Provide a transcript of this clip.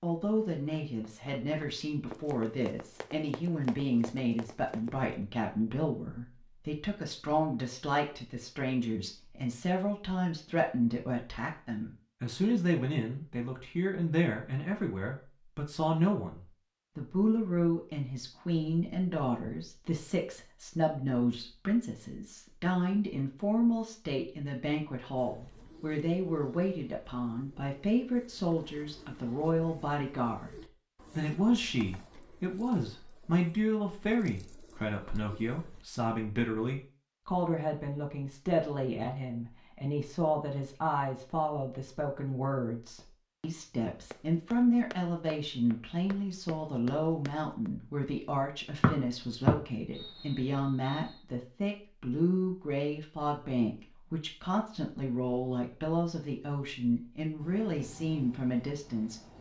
Although the natives had never seen before this any human beings made as Button-Bright and Cap'n Bill were, they took a strong dislike to the strangers and several times threatened to attack them. As soon as they went in, they looked here and there and everywhere, but saw no one. The Boolooroo and his queen and daughters, the 6 snub-nosed princesses, dined in formal state in the banquet hall, where they were waited upon by favorite soldiers of the royal bodyguard. Then it was she! It was! My dear little fairy! Cried out Pinocchio, sobbing bitterly. Calder had been looking steadily at him, and he saw that his eyes followed the spoken words. These steps, and from their elevation plainly saw the low mountain where the Arch of Phinis was located, and beyond that the thick blue-gray fog bank, which constantly roll like billows of the ocean and really seem from a distance